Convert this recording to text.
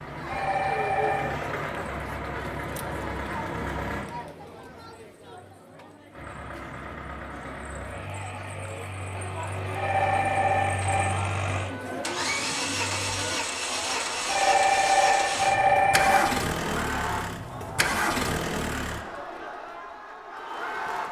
(no speech)